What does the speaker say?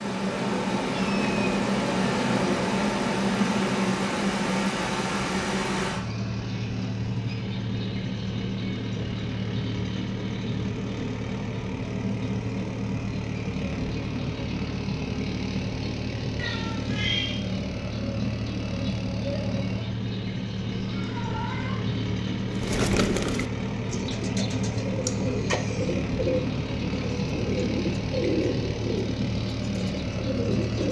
(no speech)